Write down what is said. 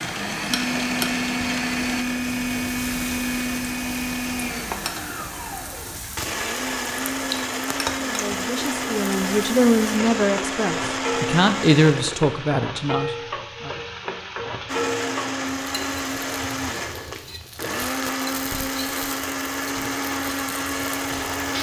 Which villains never express. We can't either of us talk about it tonight.